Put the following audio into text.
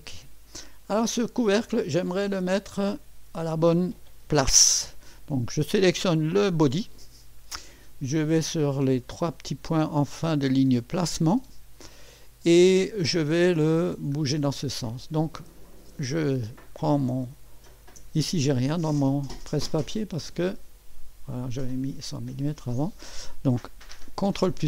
Alors ce couvercle, j'aimerais le mettre à la bonne place. Donc je sélectionne le body, je vais sur les 3 petits points en fin de ligne placement et je vais le bouger dans ce sens. Donc je prends mon... Ici j'ai rien dans mon presse-papier parce que voilà, j'avais mis 100 mm avant. Donc CTRL+,